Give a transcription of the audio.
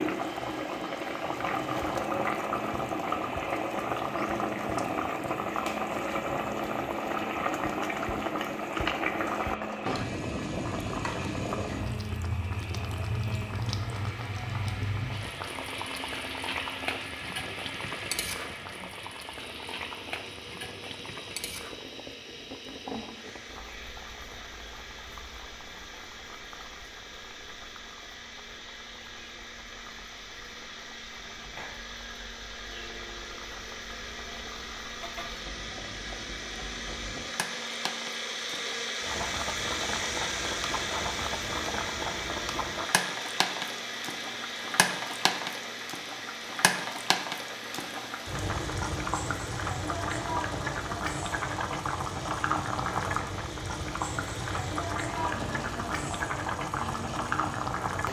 (no speech)